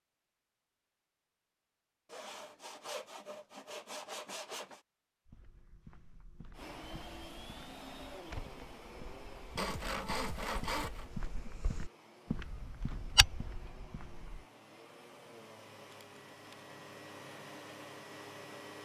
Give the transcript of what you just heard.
(no speech)